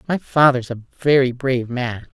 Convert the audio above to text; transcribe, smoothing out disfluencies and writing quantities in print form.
My father's a very brave man.